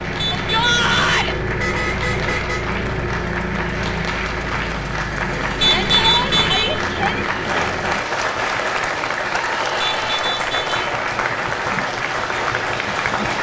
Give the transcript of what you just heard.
God! Are you kidding?